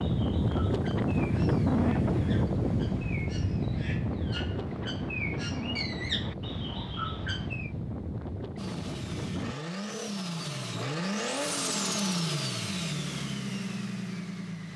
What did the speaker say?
(no speech)